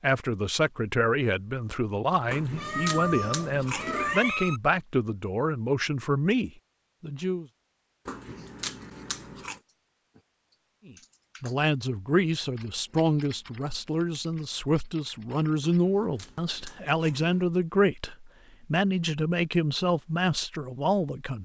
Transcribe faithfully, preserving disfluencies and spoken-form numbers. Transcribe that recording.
After the secretary had been through the line, he went in and then came back to the door and motioned for me. The Jews, the lads of Greece, are the strongest wrestlers and the swiftest runners in the world. Alexander the Great managed to make himself master of all the country.